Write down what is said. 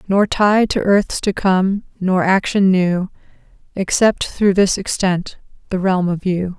nor tied to earths to come, nor action new, except through this extent, the realm of you.